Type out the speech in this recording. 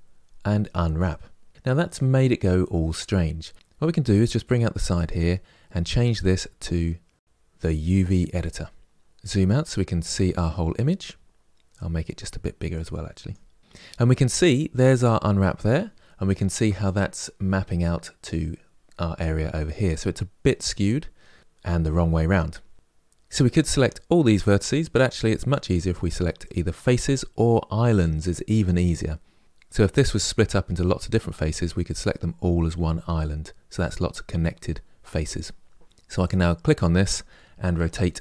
and unwrap. Now that's made it go all strange. What we can do is just bring out the side here and change this to the UV editor. Zoom out so we can see our whole image. I'll make it just a bit bigger as well actually. And we can see there's our unwrap there, and we can see how that's mapping out to our area over here. So it's a bit skewed and the wrong way round. So we could select all these vertices, but actually it's much easier if we select either faces or islands is even easier. So if this was split up into lots of different faces, we could select them all as one island. So that's lots of connected faces. So I can now click on this and rotate